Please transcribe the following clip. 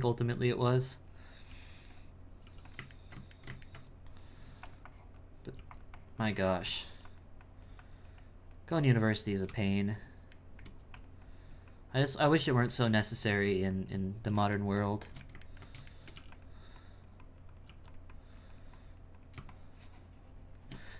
ultimately it was. But my gosh. Going to university is a pain. I wish it weren't so necessary in the modern world.